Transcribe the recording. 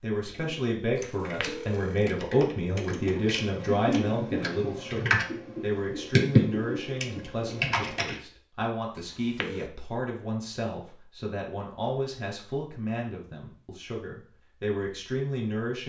They were specially baked for us and were made of oatmeal with the addition of dried milk and a little sugar. They were extremely nourishing and pleasant to the taste. I want the ski to be a part of oneself, so that one always has full command of them. Sugar. They were extremely nourishing.